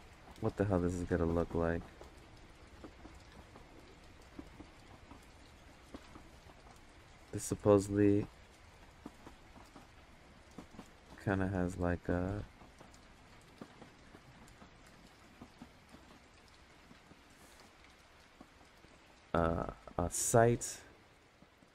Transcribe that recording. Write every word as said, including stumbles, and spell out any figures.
What the hell this is gonna look like? This supposedly kind of has like a uh, a sight